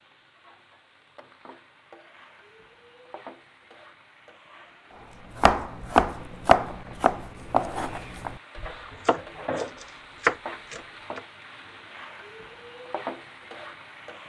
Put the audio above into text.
(no speech)